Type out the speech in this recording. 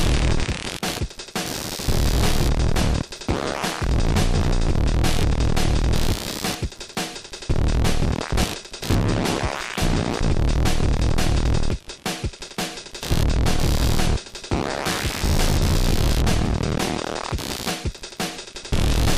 (no speech)